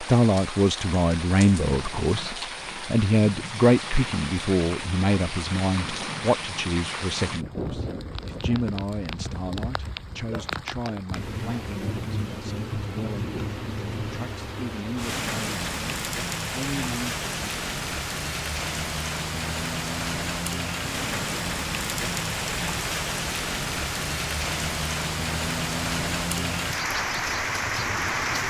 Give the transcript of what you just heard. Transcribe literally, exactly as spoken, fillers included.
Starlight was to ride Rainbow, of course, and he had great picking before he made up his mind what to choose for a second horse. If Jim and I and Starlight chose to try and make a blanket of ourselves as well as the tracks through the English only among